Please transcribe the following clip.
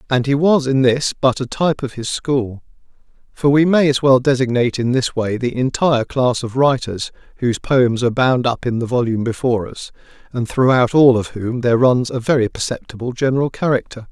and he was in this but a type of his school. For we may as well designate in this way the entire class of writers whose poems are bound up in the volume before us, and throughout all of whom there runs a very perceptible general character.